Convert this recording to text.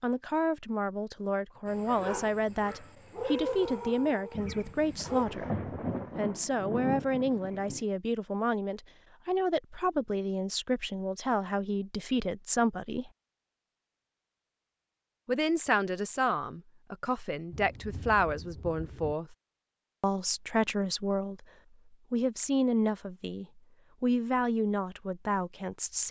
On the carved marble to Lord Cornwallis I read that he defeated the Americans with great slaughter, and so wherever in England I see a beautiful monument, I know that probably the inscription will tell how he defeated somebody. Within sounded a psalm. A coffin decked with flowers was borne forth. False, treacherous world, we have seen enough of thee. We value not what thou canst see.